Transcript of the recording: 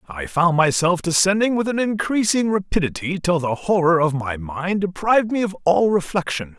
I found myself descending with an increasing rapidity till the horror of my mind deprived me of all reflection.